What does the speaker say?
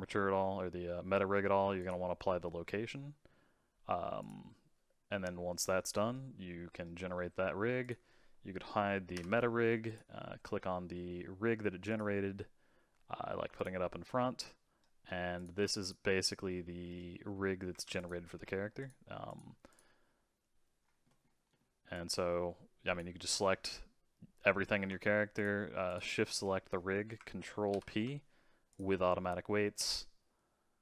mature at all, or the meta rig at all, you're going to want to apply the location. And then once that's done, you can generate that rig. You could hide the meta rig, click on the rig that it generated. I like putting it up in front. And this is basically the rig that's generated for the character. And so, I mean, you could just select everything in your character, shift select the rig, Control P with automatic weights,